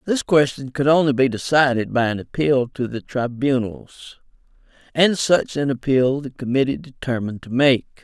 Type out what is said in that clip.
This question could only be decided by an appeal to the tribunals, and such an appeal the committee determined to make.